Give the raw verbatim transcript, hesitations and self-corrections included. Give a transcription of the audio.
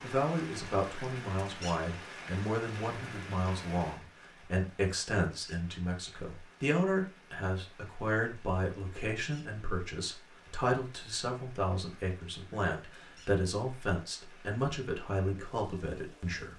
The valley is about twenty miles wide and more than one hundred miles long and extends into Mexico. The owner has acquired by location and purchase title to several thousand acres of land that is all fenced and much of it highly cultivated. Sure.